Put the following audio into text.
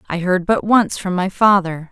I heard but once from my father.